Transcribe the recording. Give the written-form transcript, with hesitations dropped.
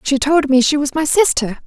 She told me she was my sister.